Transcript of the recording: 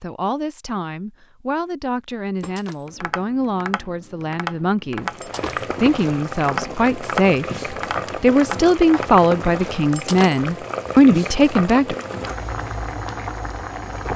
though all this time, while the doctor and his animals were going along towards the land of the monkeys, thinking themselves quite safe, they were still being followed by the king's men, going to be taken back to